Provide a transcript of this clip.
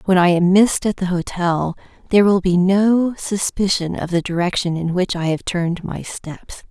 When I am missed at the hotel, there will be no suspicion of the direction in which I have turned my steps.